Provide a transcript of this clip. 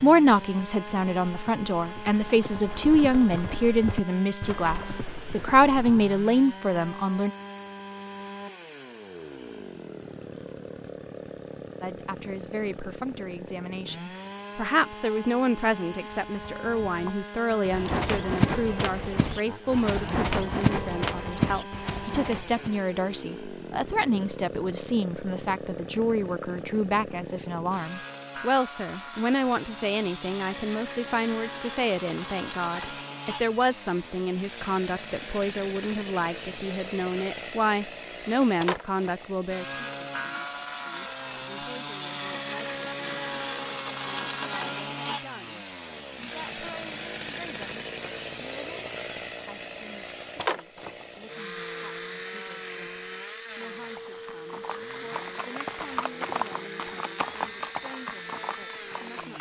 More knockings had sounded on the front door, and the faces of 2 young men peered in through the misty glass, the crowd having made a lane for them on learning after his very perfunctory examination. Perhaps there was no one present except Mr. Irwine, who thoroughly understood and approved Arthur's graceful mode of proposing his grandfather's health. He took a step nearer Darcy, a threatening step it would seem from the fact that the jewelry worker drew back as if in alarm. "Well, sir, when I want to say anything, I can mostly find words to say it in, thank God. If there was something in his conduct that Poyser wouldn't have liked if he had known it, why, no man's conduct will bear.